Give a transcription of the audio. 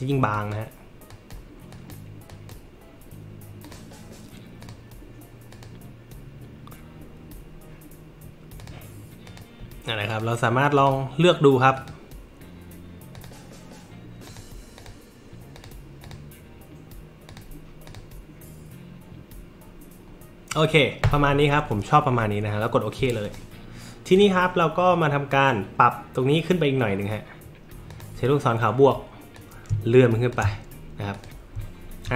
ยิ่งบางนะฮะนะครับเราสามารถลองเลือกดูครับโอเคประมาณนี้ครับผมชอบประมาณนี้นะฮะแล้วกดโอเคเลยทีนี้ครับเราก็มาทำการปรับตรงนี้ขึ้นไปอีกหน่อยหนึ่งฮะใช้ลูกศรขาวบวกเลื่อนมันขึ้นไปนะครับ